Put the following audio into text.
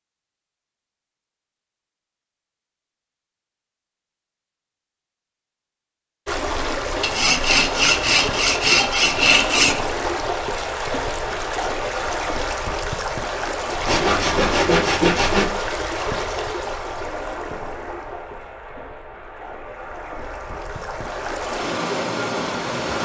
(no speech)